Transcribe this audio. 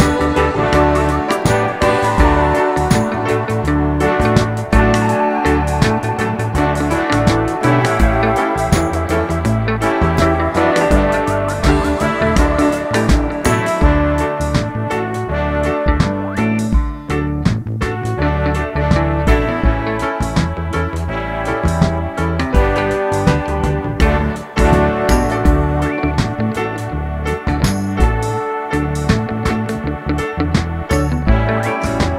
(no speech)